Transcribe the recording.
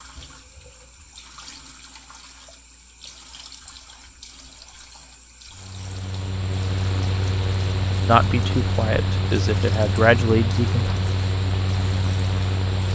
Not be too quiet, as if it had gradually decomposed.